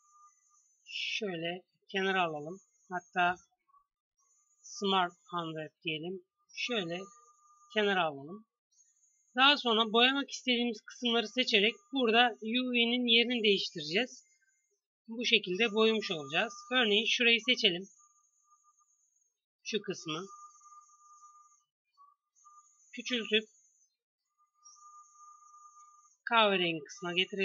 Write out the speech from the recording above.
Şöyle kenara alalım. Hatta Smart Android diyelim. Şöyle kenara alalım. Daha sonra boyamak istediğimiz kısımları seçerek burada UV'nin yerini değiştireceğiz. Bu şekilde boyamış olacağız. Örneğin şurayı seçelim. Şu kısmı. Küçültüp kahverengi kısmına getirelim.